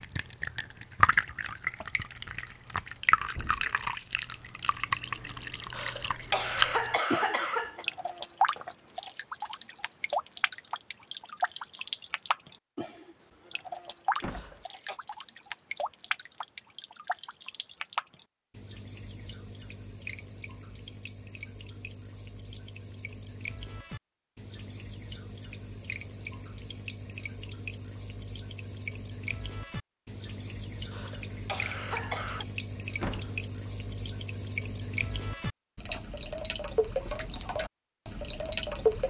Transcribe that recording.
(no speech)